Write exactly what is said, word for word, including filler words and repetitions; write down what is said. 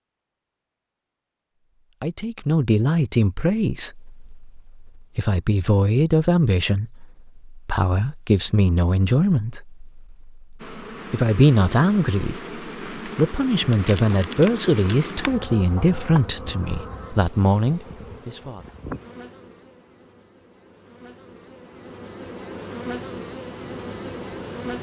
I take no delight in praise. If I be void of ambition, power gives me no enjoyment. If I be not angry, the punishment of an adversary is totally indifferent to me. That morning, his father.